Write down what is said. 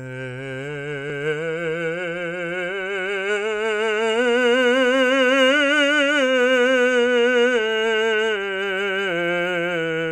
(no speech)